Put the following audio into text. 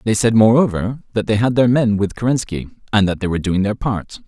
They said, moreover, that they had their men with Kerensky and that they were doing their part.